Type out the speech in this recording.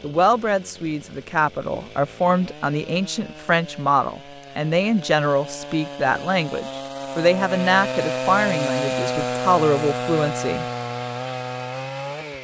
The well-bred Swedes of the capital are formed on the ancient French model, and they in general speak that language, for they have a knack at acquiring languages with tolerable fluency.